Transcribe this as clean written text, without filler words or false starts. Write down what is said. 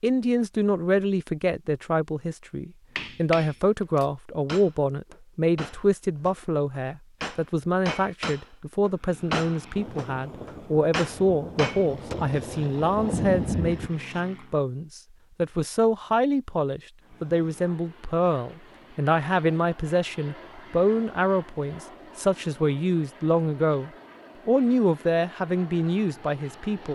Indians do not readily forget their tribal history, and I have photographed a war bonnet made of twisted buffalo hair that was manufactured before the present owners' people had or ever saw the horse. I have seen lance heads made from shank bones that were so highly polished that they resembled pearl, and I have in my possession bone arrow points such as were used long ago, or knew of their having been used by his people.